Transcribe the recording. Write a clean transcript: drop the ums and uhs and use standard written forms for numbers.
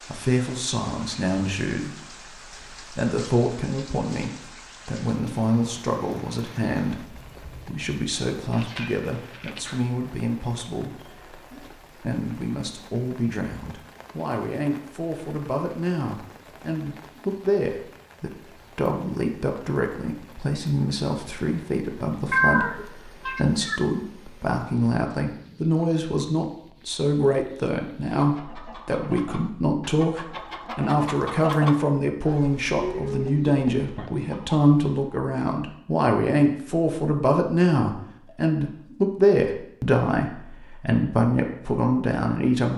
A fearful silence now ensued, and the thought came upon me that when the final struggle was at hand, we should be so clasped together that swimming would be impossible, and we must all be drowned. Why, we ain't 4 foot above it now, and look there. The dog leaped up directly, placing himself 3 feet above the flood, and stood barking loudly. The noise was not so great though, now that we could not talk, and after recovering from the appalling shock of the new danger, we had time to look around. Why, we ain't 4 foot above it now, and look there. Die, and Bunyip put on down and eat up